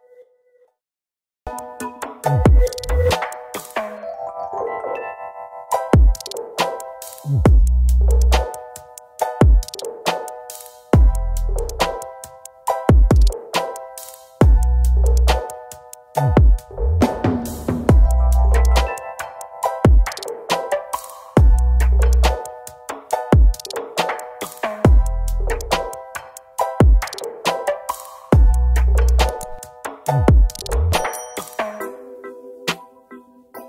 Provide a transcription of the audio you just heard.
(no speech)